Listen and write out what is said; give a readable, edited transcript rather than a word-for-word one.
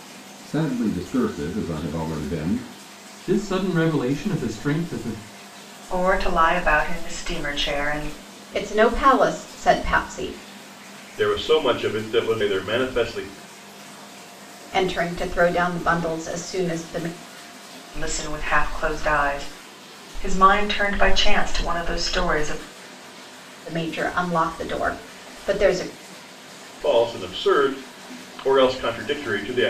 Sadly discursive, as I have already been, this sudden revelation of the strength of the... Or to lie about in the steamer chair and... It's no palace, said Patsy. There was so much of it that was either manifestly... Entering to throw down the bundles as soon as the... Listen with half-closed eyes. His mind turned by chance to one of those stories of... The Major unlocked the door, but there's a... False and absurd, or else contradictory to the